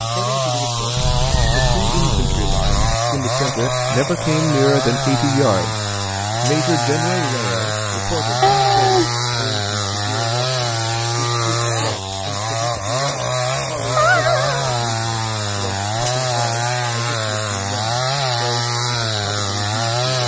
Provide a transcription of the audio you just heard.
infantry line in the center never came nearer than 80 yards. Major General Reyes reported